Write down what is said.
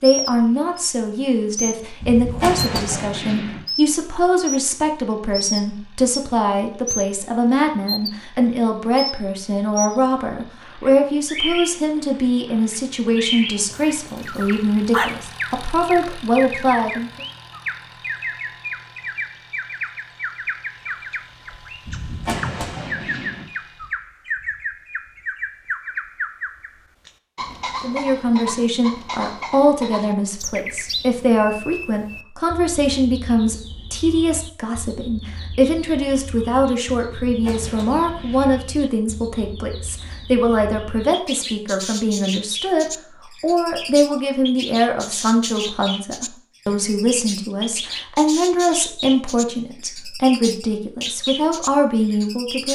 They are not so used if, in the course of a discussion, you suppose a respectable person to supply the place of a madman, an ill-bred person, or a robber, or if you suppose him to be in a situation disgraceful or even ridiculous. A proverb well applied. Familiar conversation are altogether misplaced. If they are frequent, conversation becomes tedious gossiping. If introduced without a short previous remark, one of two things will take place. They will either prevent the speaker from being understood, or they will give him the air of Sancho Panza, those who listen to us, and render us importunate and ridiculous without our being able to